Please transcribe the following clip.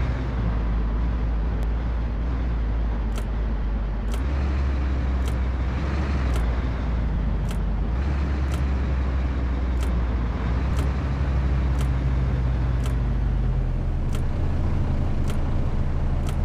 (no speech)